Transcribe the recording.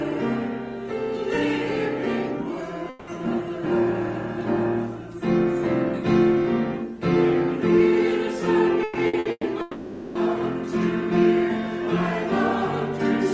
(no speech)